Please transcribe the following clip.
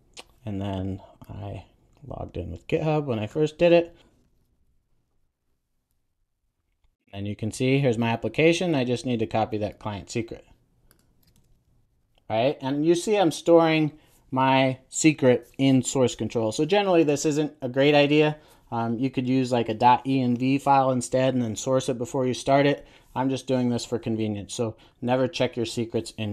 And then I logged in with GitHub when I first did it. And you can see here's my application. I just need to copy that client secret. Right? And you see I'm storing my secret in source control. So generally this isn't a great idea. You could use like a .env file instead and then source it before you start it. I'm just doing this for convenience. So never check your secrets in